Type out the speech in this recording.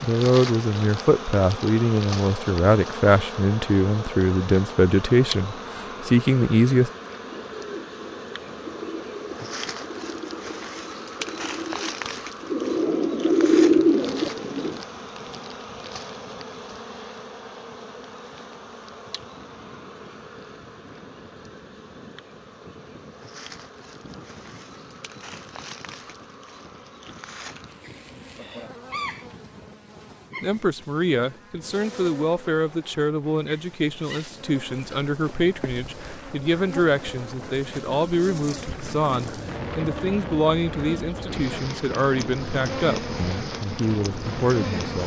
The road was a mere footpath leading in a most erratic fashion into and through the dense vegetation, seeking the easiest Empress Maria, concerned for the welfare of the charitable and educational institutions under her patronage, had given directions that they should all be removed to Kazan, and the things belonging to these institutions had already been packed up. He would have comported himself